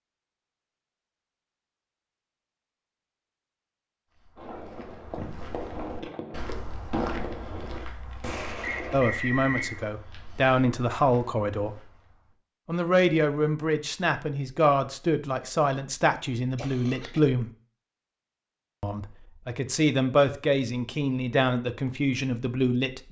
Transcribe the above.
A few moments ago, down into the Hull corridor. On the radio room bridge, Snap and his guard stood like silent statues in the blue-lit gloom. I could see them both gazing keenly down at the confusion of the blue-lit